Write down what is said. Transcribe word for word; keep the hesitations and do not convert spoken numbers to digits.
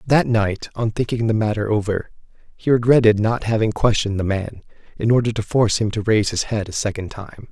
That night, on thinking the matter over, he regretted not having questioned the man in order to force him to raise his head a second time.